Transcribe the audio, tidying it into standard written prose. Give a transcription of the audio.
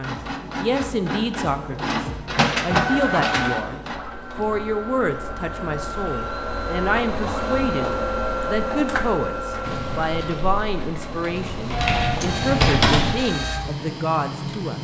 Yes, indeed, Socrates, I feel that you are, for your words touch my soul, and I am persuaded that good poets, by a divine inspiration, interpret the things of the gods to us.